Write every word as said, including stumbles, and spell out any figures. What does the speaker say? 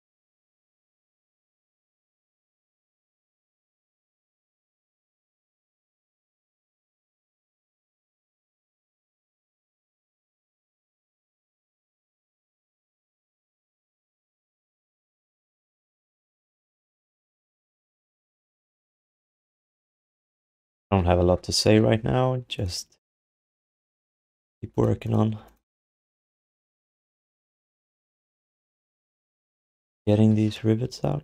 I don't have a lot to say right now, just keep working on getting these rivets out.